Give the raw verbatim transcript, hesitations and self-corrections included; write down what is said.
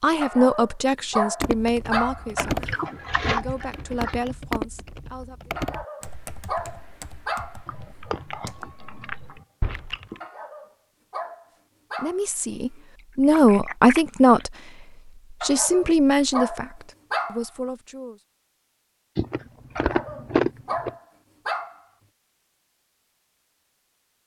I have no objections to be made a mockery of, and go back to La Belle France out of the... Let me see. No, I think not. She simply mentioned the fact. It was full of jewels.